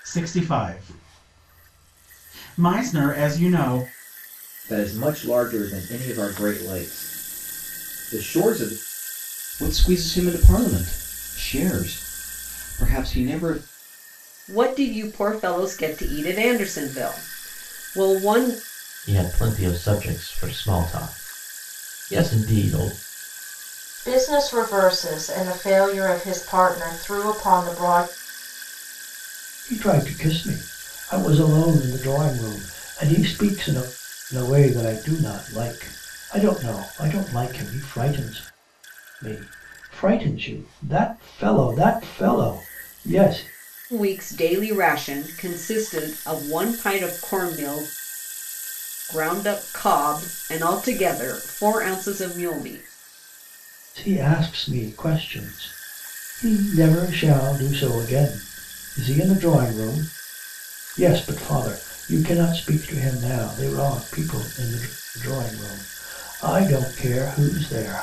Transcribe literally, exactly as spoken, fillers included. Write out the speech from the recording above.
sixty-five. Meisner, as you know, that is much larger than any of our Great Lakes. The shores of the... What squeezes him into Parliament? Shares. Perhaps he never... What did you poor fellows get to eat at Andersonville? Well, one... He had plenty of subjects for small talk. Yes, indeed, old... Business reverses and the failure of his partner threw upon the broad... He tried to kiss me. I was alone in the drawing room, and he speaks in a, in a way that I do not like. I don't know. I don't like him. He frightens me. Frightens you. That fellow, that fellow. Yes. Week's daily ration consisted of one pint of cornmeal, ground up cob, and altogether four ounces of mule meat. He asks me questions. He never shall do so again. Is he in the drawing room? Yes, but father, you cannot speak to him now. They wrong people in the drawing room. I don't care who's there.